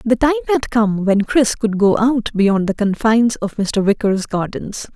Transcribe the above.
The time had come when Chris could go out beyond the confines of Mr. Vickers's gardens.